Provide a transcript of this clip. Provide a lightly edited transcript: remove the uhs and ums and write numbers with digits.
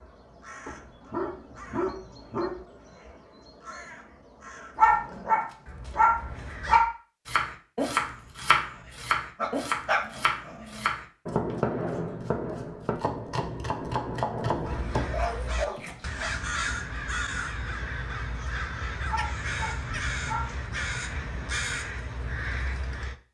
(no speech)